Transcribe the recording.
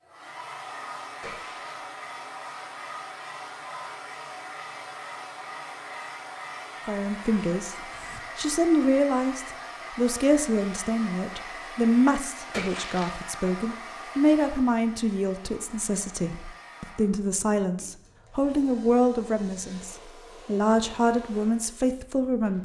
Fire and fingers. She suddenly realised, though scarcely understanding it, the must of which Garth had spoken, and made up her mind to yield to its necessity. Into the silence, holding a world of reminiscence, a large-hearted woman's faithful remembrance.